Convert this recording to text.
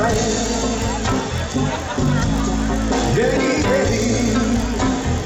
(no speech)